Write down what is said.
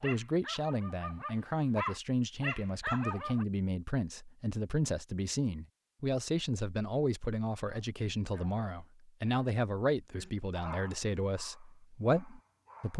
There was great shouting then, and crying that the strange champion must come to the king to be made prince, and to the princess to be seen. We Alsatians have been always putting off our education till tomorrow, and now they have a right, those people down there, to say to us, "What?